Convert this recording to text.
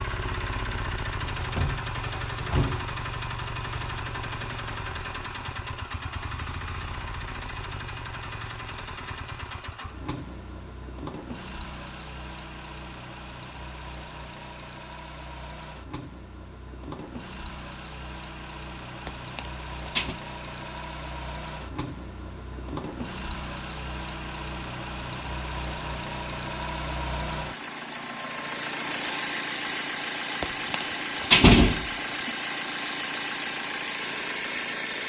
(no speech)